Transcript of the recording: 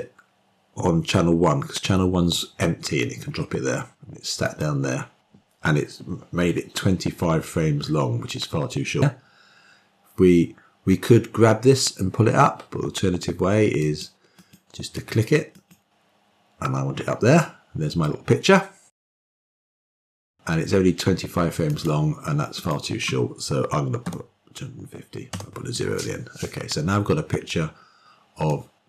it on channel 1 because channel 1's empty and it can drop it there. It's sat down there and it's made it 25 frames long, which is far too short. We could grab this and pull it up, but the alternative way is just to click it, and I want it up there. There's my little picture, and it's only 25 frames long, and that's far too short, so I'm going to put 250. I'll put a 0 at the end. Okay, so now I've got a picture of